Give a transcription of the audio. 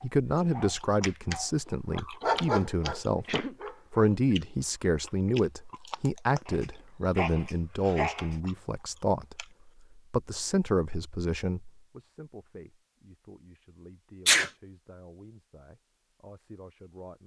He could not have described it consistently, even to himself, for indeed he scarcely knew it. He acted rather than indulged in reflex thought. But the center of his position was simple faith. You thought you should leave deal on Tuesday or Wednesday. I said I should write